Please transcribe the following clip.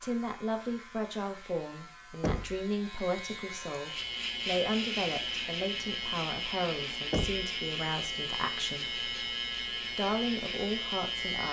In that lovely fragile form, in that dreaming poetical soul, lay undeveloped a latent power of heroism seen to be aroused into action. Darling of all hearts and eyes,